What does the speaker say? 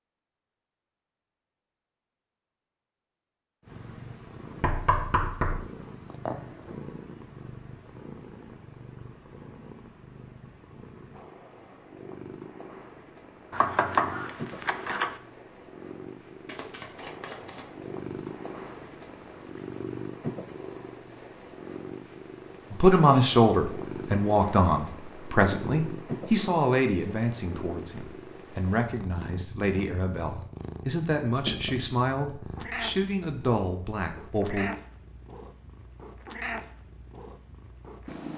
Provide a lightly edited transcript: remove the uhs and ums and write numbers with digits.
Put him on his shoulder and walked on. Presently, he saw a lady advancing towards him and recognized Lady Arabelle. "Isn't that much?" she smiled, shooting a dull black opal